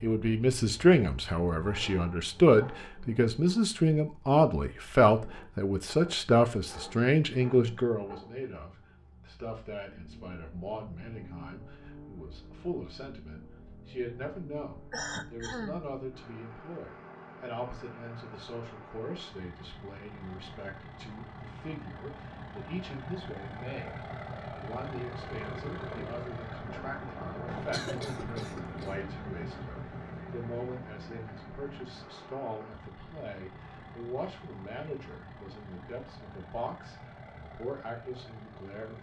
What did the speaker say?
It would be Mrs. Stringham's, however, she understood, because Mrs. Stringham oddly felt that with such stuff as the strange English girl was made of, stuff that, in spite of Maud Manningham, who was full of sentiment, she had never known, there was none other to be employed. At opposite ends of the social course, they displayed in respect to the figure that each in his way made. One the expansive, the other the contractile effect of the white waistcoat. The moment as in his purchased stall at the play, the watchful manager was in the depths of the box, the poor actress in the glare